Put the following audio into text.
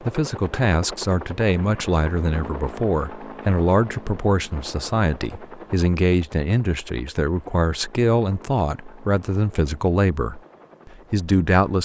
The physical tasks are today much lighter than ever before, and a larger proportion of society is engaged in industries that require skill and thought rather than physical labor. Is due doubtless